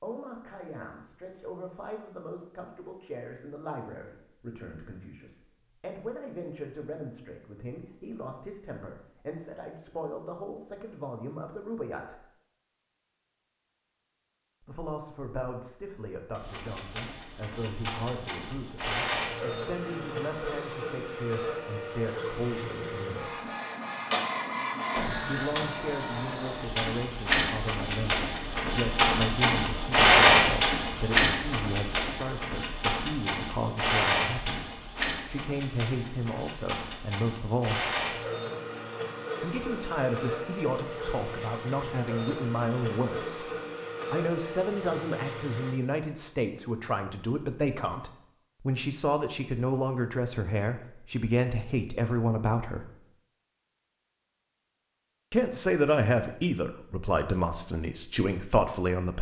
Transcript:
"Omar Khayyam stretched over 5 of the most comfortable chairs in the library," returned Confucius, "and when I ventured to remonstrate with him he lost his temper, and said I'd spoiled the whole 2nd volume of the Rubaiyat." The philosopher bowed stiffly at Doctor Johnson, as though he hardly approved of him, extended his left hand to Shakespeare, and stared coldly at the other. He had long shared the universal veneration for Father Madeleine, yet my demon had superseded her, that it was he who had discharged her, that he was the cause of her unhappiness. She came to hate him also, and most of all. "I'm getting tired of this idiotic talk about not having written my own works. I know 7 dozen actors in the United States who are trying to do it, but they can't." When she saw that she could no longer dress her hair, she began to hate everyone about her. "Can't say that I have either," replied Demosthenes, chewing thoughtfully on the